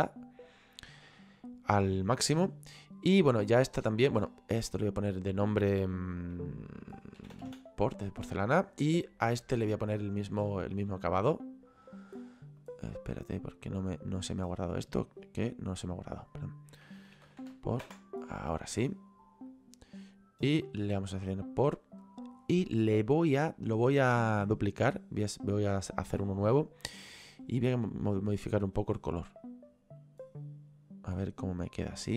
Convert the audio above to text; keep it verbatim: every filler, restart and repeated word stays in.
al máximo. Y bueno, ya está también, bueno, esto lo voy a poner de nombre mmm, porte de porcelana. Y a este le voy a poner el mismo, el mismo acabado. Eh, espérate, porque no, me, no se me ha guardado esto. Que no se me ha guardado, perdón. Por, ahora sí. Y le vamos a hacer por. Y le voy a, lo voy a duplicar. Voy a, voy a hacer uno nuevo. Y voy a modificar un poco el color. A ver cómo me queda así.